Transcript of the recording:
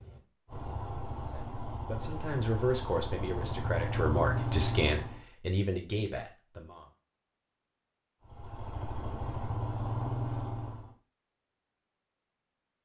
But sometimes reverse course may be aristocratic to remark, to scan, and even to gape at the mom.